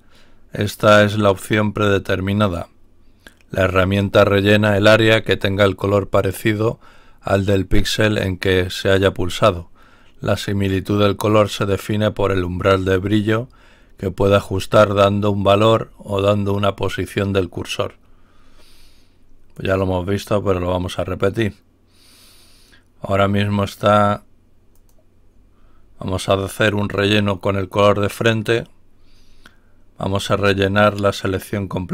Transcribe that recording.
Esta es la opción predeterminada. La herramienta rellena el área que tenga el color parecido al del píxel en que se haya pulsado. La similitud del color se define por el umbral de brillo que puede ajustar dando un valor o dando una posición del cursor. Ya lo hemos visto, pero lo vamos a repetir. Ahora mismo vamos a hacer un relleno con el color de frente. Vamos a rellenar la selección completa.